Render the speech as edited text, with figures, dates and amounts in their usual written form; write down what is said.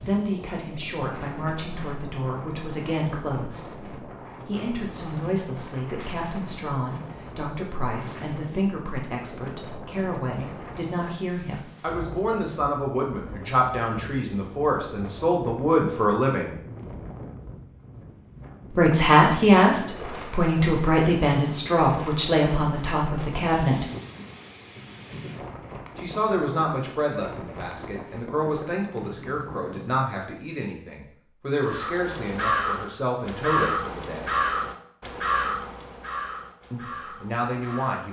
Dundee cut him short by marching toward the door, which was again closed. He entered so noiselessly that Captain Strawn, Dr. Price, and the fingerprint expert, Carraway, did not hear him. I was born the son of a woodman who chopped down trees in the forest and sold the wood for a living. Brake's hat? He asked, pointing to a brightly banded straw which lay upon the top of the cabinet. She saw there was not much bread left in the basket, and the girl was thankful the Scarecrow did not have to eat anything, for there was scarcely enough for herself and Toto for the day. And now they knew why he